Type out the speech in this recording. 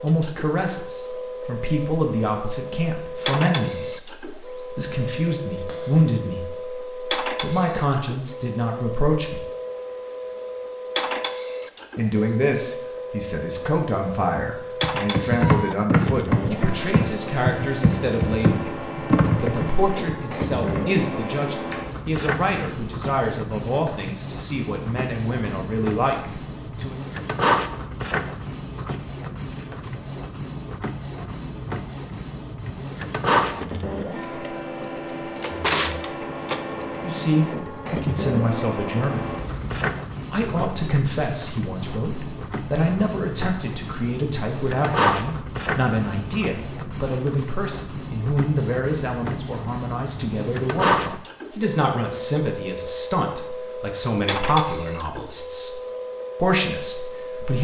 almost caresses, from people of the opposite camp, from enemies. This confused me, wounded me, but my conscience did not reproach me. In doing this, he set his coat on fire and trampled it underfoot. He portrays his characters instead of labeling, but the portrait itself is the judgment. He is a writer who desires above all things to see what men and women are really like. You see, I consider myself a German. I ought to confess, he once wrote, that I never attempted to create a type without having, not an idea, but a living person in whom the various elements were harmonized together to work. He does not run sympathy as a stunt, like so many popular novelists. Portionist,